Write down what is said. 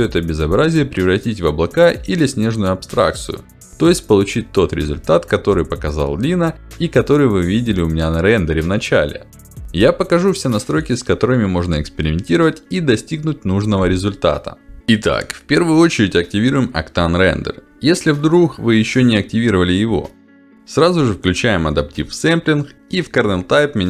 это безобразие превратить в облака или снежную абстракцию. То есть получить тот результат, который показал Лина и который вы видели у меня на рендере в начале. Я покажу все настройки, с которыми можно экспериментировать и достигнуть нужного результата. Итак, в первую очередь активируем Octane Render. Если вдруг вы еще не активировали его. Сразу же включаем Adaptive Sampling и в Kernel Type меняем